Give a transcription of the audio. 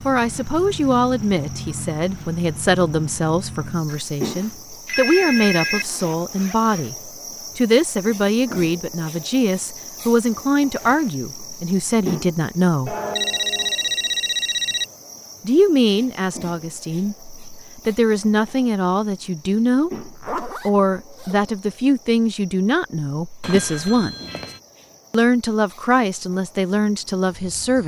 "For I suppose you all admit," he said, when they had settled themselves for conversation, "that we are made up of soul and body." To this everybody agreed but Navigius, who was inclined to argue and who said he did not know. "Do you mean," asked Augustine, "that there is nothing at all that you do know? Or that of the few things you do not know, this is one? Learn to love Christ unless they learned to love his servant.